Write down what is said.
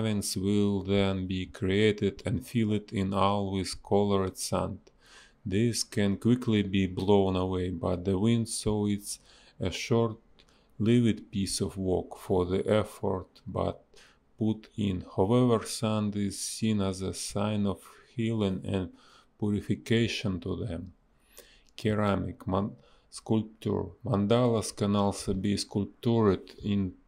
Events will then be created and filled in all with colored sand. This can quickly be blown away by the wind, so it's a short-lived piece of work for the effort but put in. However, sand is seen as a sign of healing and purification to them. Ceramic sculpture. Mandalas can also be sculptured in